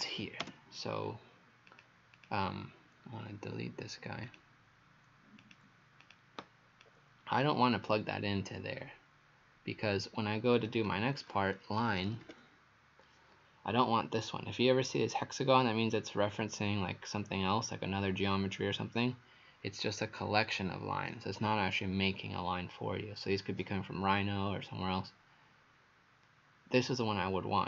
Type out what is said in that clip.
here. So I want to delete this guy. I don't want to plug that into there, because when I go to do my next part, line, I don't want this one. If you ever see this hexagon, that means it's referencing like something else, like another geometry or something. It's just a collection of lines. It's not actually making a line for you. So these could be coming from Rhino or somewhere else. This is the one I would want.